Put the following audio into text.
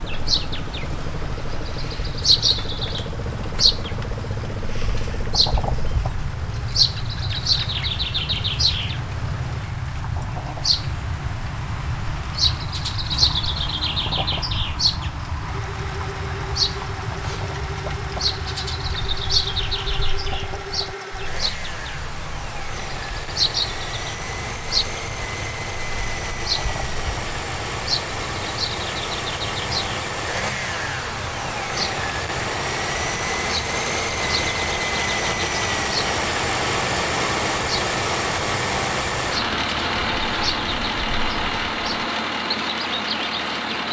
(no speech)